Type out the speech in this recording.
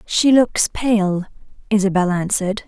She looks pale, Isabel answered.